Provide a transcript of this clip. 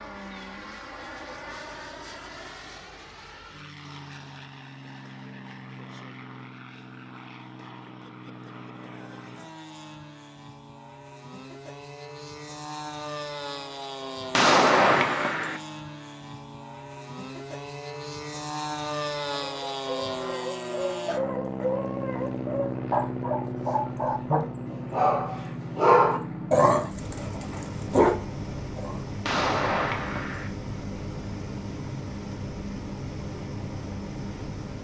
(no speech)